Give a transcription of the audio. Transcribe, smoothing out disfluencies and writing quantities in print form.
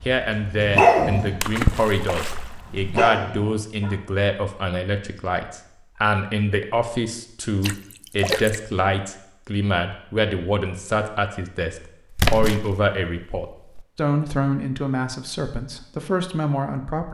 Here and there in the green corridors, a guard dozed in the glare of an electric light. And in the office too, a desk light glimmered where the warden sat at his desk, poring over a report. Stone thrown into a mass of serpents, the first memoir on property.